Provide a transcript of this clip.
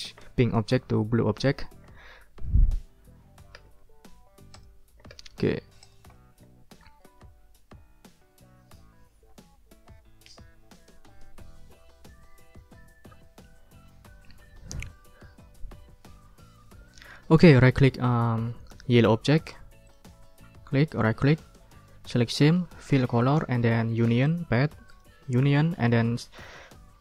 pink object to blue object. Okay. Okay, right click yellow object, click, right click, select same, fill color, and then union, path, union, and then